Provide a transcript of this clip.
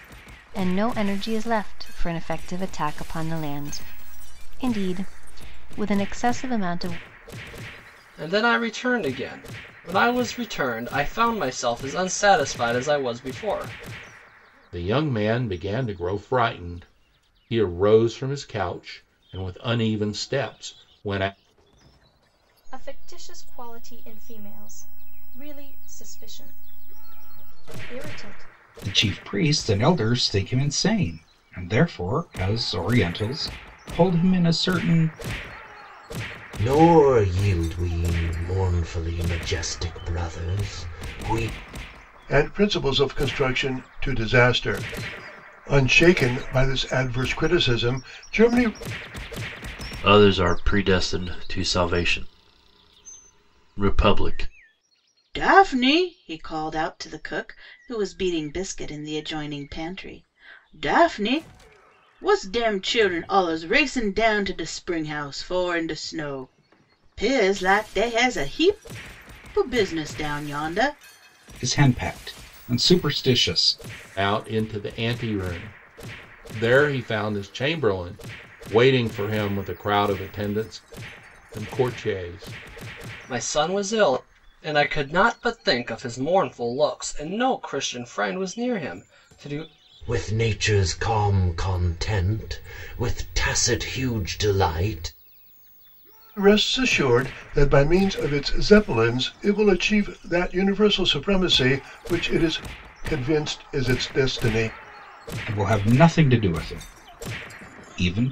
and no energy is left for an effective attack upon the land. Indeed, with an excessive amount of... And then I returned again. When I was returned, I found myself as unsatisfied as I was before. The young man began to grow frightened. He arose from his couch, and with uneven steps went out. A fictitious quality in females. Really suspicion. Irritant. The chief priests and elders think him insane, and therefore, as Orientals, hold him in a certain... Nor yield we, mournfully majestic brothers, and principles of construction to disaster. Unshaken by this adverse criticism, Germany... Others are predestined to salvation. Republic. Daphne, he called out to the cook, who was beating biscuit in the adjoining pantry. Daphne, what's dem children allus racing down to the spring house for in the snow? 'Pears like they has a heap of business down yonder. Is henpecked and superstitious. Out into the anteroom. There he found his chamberlain, waiting for him with a crowd of attendants and courtiers. My son was ill, and I could not but think of his mournful looks, and no Christian friend was near him to do... With nature's calm content, with tacit huge delight. Rests assured that by means of its zeppelins it will achieve that universal supremacy which it is convinced is its destiny. It will have nothing to do with him, even